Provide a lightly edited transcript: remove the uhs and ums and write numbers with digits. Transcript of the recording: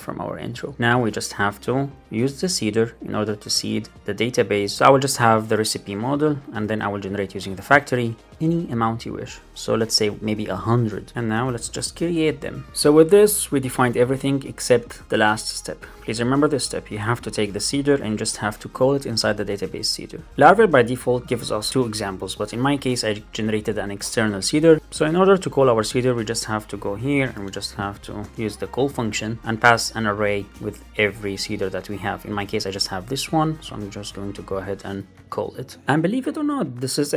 from our intro. Now we just have to use the seeder in order to seed the database. So I will just have the recipe model, and then I will generate using the factory any amount you wish. So let's say maybe 100. And now let's just create them. So with this, we defined everything except the last step. Please remember this step. You have to take the seeder and just have to call it inside the database seeder. Laravel by default gives us 2 examples, but in my case, I generated an external seeder. So in order to call our seeder, we just have to go here and we just have to use the call function and pass an array with every seeder that we have. In my case, I just have this one. So I'm just going to go ahead and call it. And believe it or not, this is